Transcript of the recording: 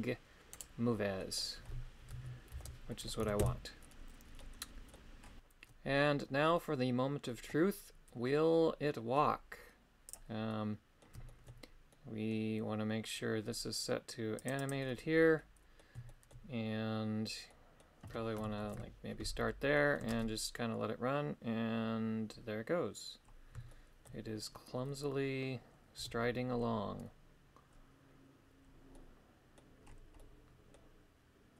move as, which is what I want. And now for the moment of truth. Will it walk? We want to make sure this is set to animated here, and probably want to like maybe start there and just kind of let it run, and there it goes. It is clumsily striding along.